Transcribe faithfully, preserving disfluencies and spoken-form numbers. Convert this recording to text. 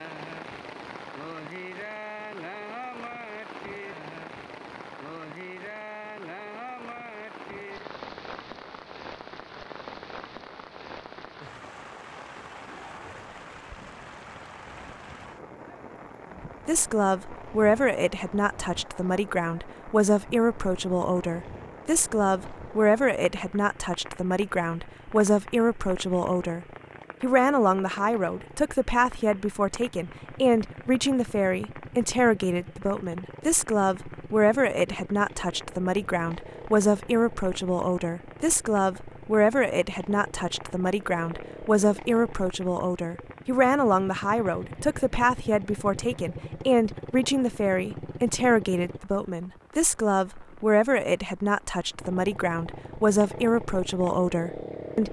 মহিরানা মাটি মহিরানা মাটি This glove, wherever it had not touched the muddy ground, was of irreproachable odor. This glove, wherever it had not touched the muddy ground, was of irreproachable odor. He ran along the high road, took the path he had before taken, and, reaching the ferry, interrogated the boatman. This glove, wherever it had not touched the muddy ground, was of irreproachable odor. This glove, wherever it had not touched the muddy ground, was of irreproachable odor. He ran along the high road, took the path he had before taken, and, reaching the ferry, interrogated the boatman. This glove, wherever it had not touched the muddy ground, was of irreproachable odor.